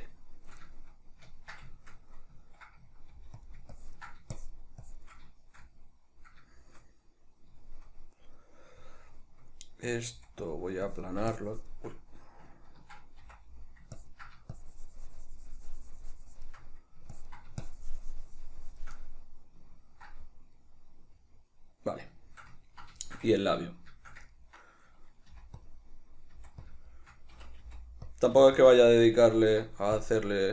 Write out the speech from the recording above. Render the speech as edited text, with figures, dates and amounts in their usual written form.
Esto voy a aplanarlo. Uy. Vale. Y el labio. Tampoco es que vaya a dedicarle a hacerle